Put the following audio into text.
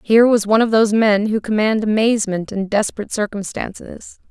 Here was one of those men who command amazement in desperate circumstances.